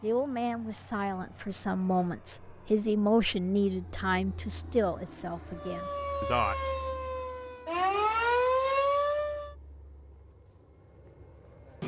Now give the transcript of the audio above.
The old man was silent for some moments. His emotion needed time to still itself again. His eye.